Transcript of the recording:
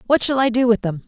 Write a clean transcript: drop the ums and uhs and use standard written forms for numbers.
What shall I do with them?